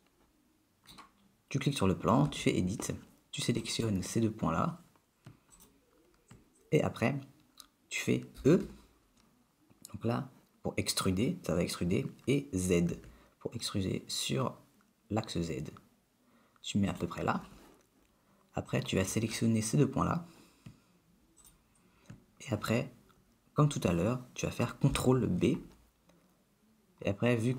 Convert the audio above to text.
Tu cliques sur le plan, tu fais Edit, tu sélectionnes ces 2 points-là, et après, tu fais E, donc là, pour extruder, ça va extruder, et Z, pour extruder sur l'axe Z. Tu mets à peu près là. Après, tu vas sélectionner ces 2 points-là. Et après, comme tout à l'heure, tu vas faire CTRL B. Et après, vu